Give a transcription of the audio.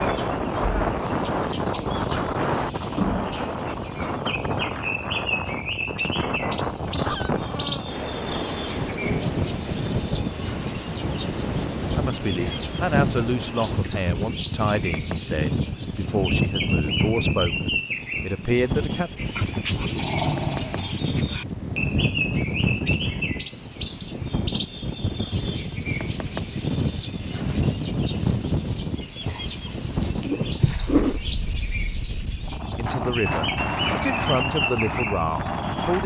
That must be Leah. Had out a loose lock of hair once tied in, he said, before she had moved or spoken. It appeared that a cat... into the river, got in front of the little raft, pulled